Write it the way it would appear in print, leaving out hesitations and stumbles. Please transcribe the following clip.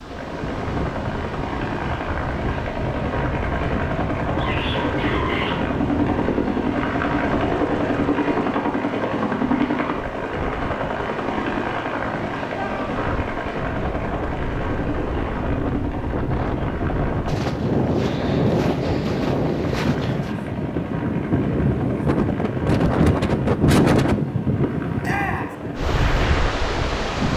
(no speech)